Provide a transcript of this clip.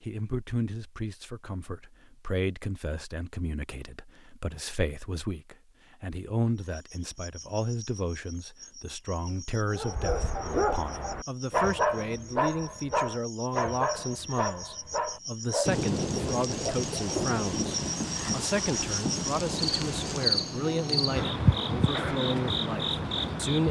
He importuned his priests for comfort, prayed, confessed, and communicated, but his faith was weak, and he owned that, in spite of all his devotions, the strong terrors of death were upon him. Of the first grade, the leading features are long locks and smiles. Of the second, frogged coats and frowns. A second turn brought us into a square brilliantly lighted, overflowing with light. Soon